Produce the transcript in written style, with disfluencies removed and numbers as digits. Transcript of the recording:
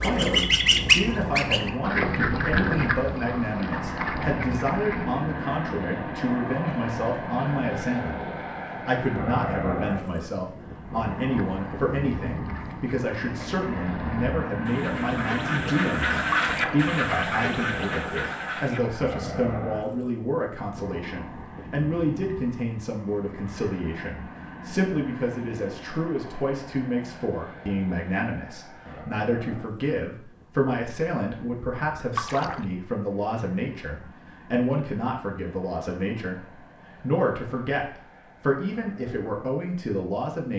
Finally, even if I had wanted to be anything but magnanimous, had desired, on the contrary, to revenge myself on my assailant, I could not have revenged myself on anyone for anything, because I should certainly never have made up my mind to do anything, even if I had been able to, as though such a stone wall really were a consolation, and really did contain some word of conciliation, simply because it is as true as twice 2 makes 4, being magnanimous, neither to forgive, for my assailant would perhaps have slapped me from the laws of nature, and one cannot forgive the laws of nature, nor to forget, for even if it were owing to the laws of nature,